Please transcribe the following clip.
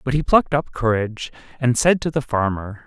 But he plucked up courage and said to the farmer,